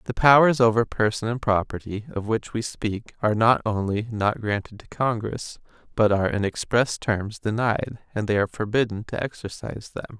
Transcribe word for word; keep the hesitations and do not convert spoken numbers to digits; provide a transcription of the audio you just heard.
The powers over person and property of which we speak are not only not granted to Congress, but are in express terms denied, and they are forbidden to exercise them.